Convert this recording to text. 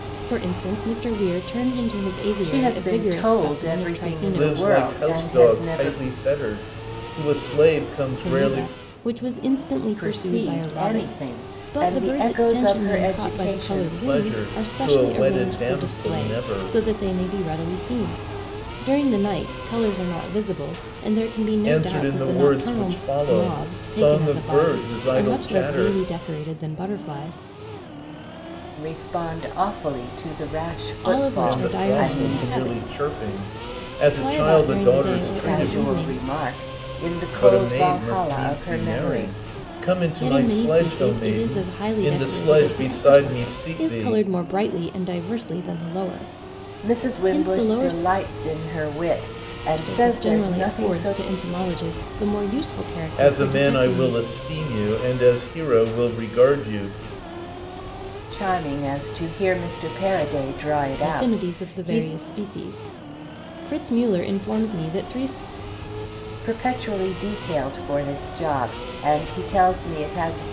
For instance, Mr. Weir turned into his aviary she has been told everything in the world like and has never tightly fettered. To a slave comes rarely, which was instantly perceived anything. But and the echoes of her education are specially arranged for display, so that they may be readily seen. During the night, colors are not visible, and there can be no doubt that the nocturnal moths, taken as a body, are much less gaily decorated than butterflies. Respond awfully to the rash footfall and the chirping. As a child, the daughter is casual remark in the cold Valhalla of her memory. Come into my sledge, O maiden. In the sledge beside me seek thee. It is colored more brightly and diversely than the lower. Mrs. Wimbush delights in her wit and says there's nothing so to entomologists the more useful character. As a man I will esteem you, and as hero will regard you. Charming as to hear Mr. Paraday draw it out. Affinities of the various species. Fritz Mueller informs me that 3 perpetually detailed for this job, and he tells me it has